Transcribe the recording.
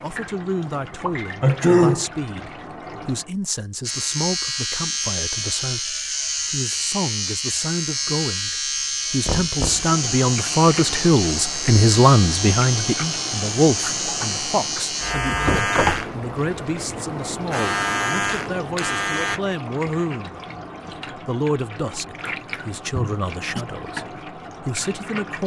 Offer to rule thy tolling with thy speed, whose incense is the smoke of the campfire to the south, whose song is the sound of going, whose temples stand beyond the farthest hills in his lands behind the east, and the wolf, and the fox, and the adder, and the great beasts and the small, lift up their voices to acclaim Wahoon, the Lord of Dusk, whose children are the shadows, who sitteth in a corner